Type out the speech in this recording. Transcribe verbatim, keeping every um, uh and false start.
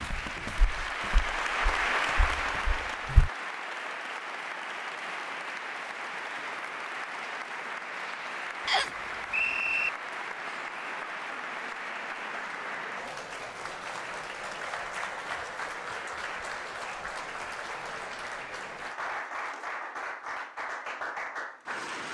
(no speech)